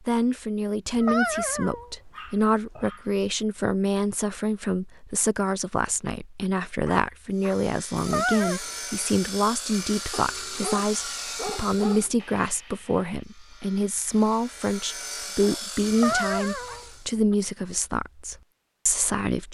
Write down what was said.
Then, for nearly 10 minutes he smoked, an odd recreation for a man suffering from the cigars of last night, and after that, for nearly as long again, he seemed lost in deep thought, his eyes upon the misty grass before him, and his small French boot beating time to the music of his thoughts. Society of